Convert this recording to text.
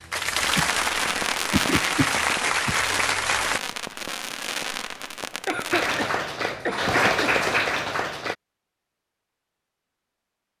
(no speech)